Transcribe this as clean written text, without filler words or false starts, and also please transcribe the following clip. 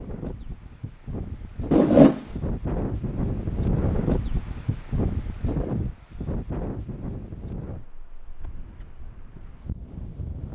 (no speech)